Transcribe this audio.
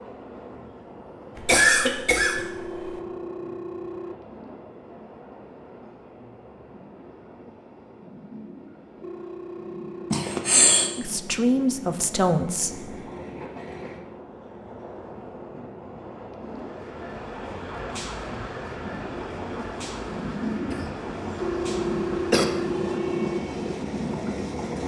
Streams of stones.